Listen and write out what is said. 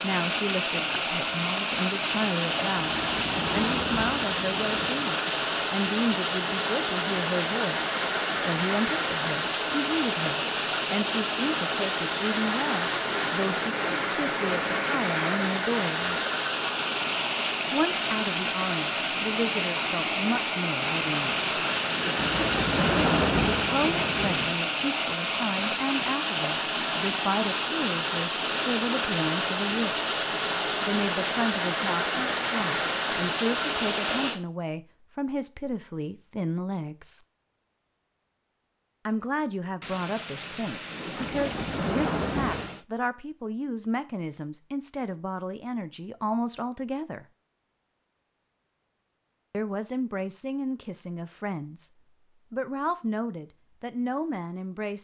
Now she lifted up her eyes and looked Charlie at Ralph, and he smiled at her, well pleased, and deemed it would be good to hear her voice. So he went up to her and greeted her, and she seemed to take his greeting well, though she looked swiftly at the carline in the doorway. Once out of the army, the visitors felt much more at ease. His whole expression was equally kind and affable, despite a curiously shriveled appearance of his lips. They made the front of his mouth quite flat, and served to take attention away from his pitifully thin legs. "I'm glad you have brought up this point, because here's a fact that our people use mechanisms instead of bodily energy almost altogether." There was embracing and kissing of friends, but Ralph noted that no man embraced